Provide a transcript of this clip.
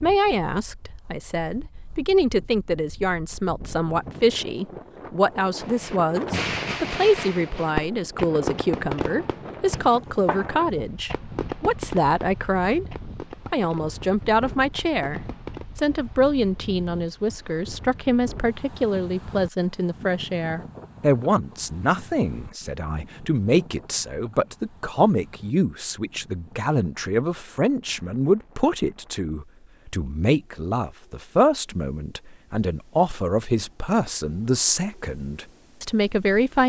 "May I ask," I said, beginning to think that his yarn smelt somewhat fishy, "what 'ouse this was?" "The place," he replied, as cool as a cucumber, "is called Clover Cottage." "What's that?" I cried. I almost jumped out of my chair. The scent of brilliantine on his whiskers struck him as particularly pleasant in the fresh air. "There wants nothing," said I, "to make it so but the comic use which the gallantry of a Frenchman would put it to make love the first moment, and an offer of his person the second." "To make a very fine